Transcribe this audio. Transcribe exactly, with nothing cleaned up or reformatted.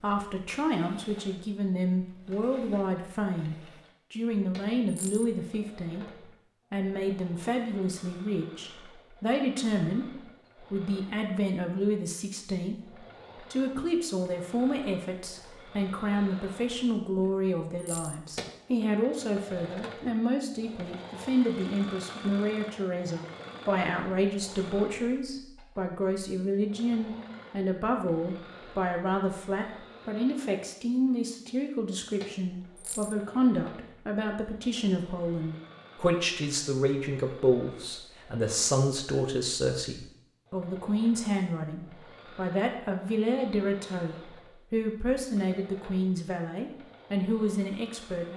after triumphs which had given them worldwide fame during the reign of Louis the fifteenth and made them fabulously rich, they determined, with the advent of Louis the sixteenth, to eclipse all their former efforts and crown the professional glory of their lives. He had also further, and most deeply, offended the Empress Maria Theresa by outrageous debaucheries, by gross irreligion, and above all, by a rather flat, but in effect stingingly satirical description of her conduct about the partition of Poland. Quenched is the raging of bulls, and the sun's daughter Circe. Of the Queen's handwriting, by that of Villers de Rétaux, who personated the Queen's valet, and who was an expert